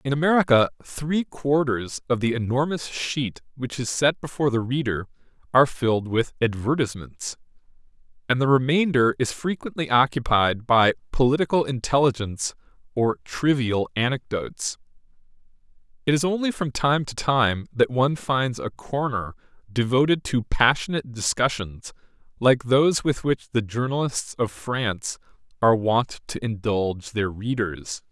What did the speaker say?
In America, 3/4 of the enormous sheet which is set before the reader are filled with advertisements, and the remainder is frequently occupied by political intelligence or trivial anecdotes. It is only from time to time that one finds a corner devoted to passionate discussions like those with which the journalists of France are wont to indulge their readers.